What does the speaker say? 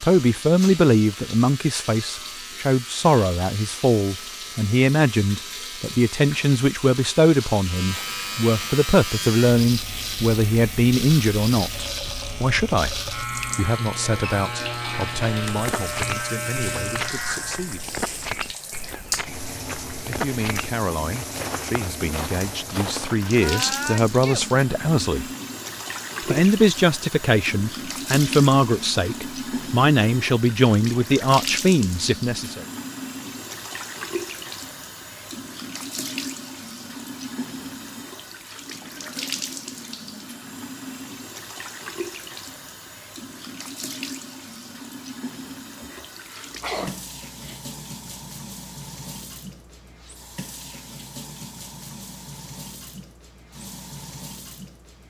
Toby firmly believed that the monkey's face showed sorrow at his fall, and he imagined that the attentions which were bestowed upon him were for the purpose of learning whether he had been injured or not. Why should I? You have not set about obtaining my confidence in any way which could succeed. If you mean Caroline, she has been engaged these 3 years to her brother's friend Annesley. For Enderby's justification, and for Margaret's sake, my name shall be joined with the Archfiend's if necessary.